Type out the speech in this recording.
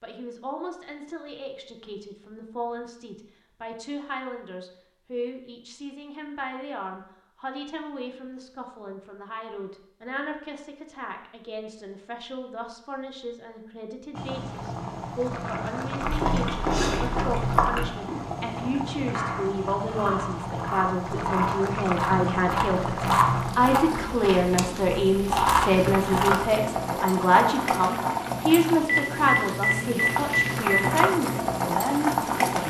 but he was almost instantly extricated from the fallen steed by 2 Highlanders who, each seizing him by the arm, hurried him away from the scuffle and from the high road. An anarchistic attack against an official thus furnishes an accredited basis both for unreasonable hatred and for punishment. If you choose to believe all the nonsense that Basil puts into your head, I can't help it. I declare, Mr. Ames, said Mrs. Apex, I'm glad you've come. Here's Mr. Cradle thus said such queer things.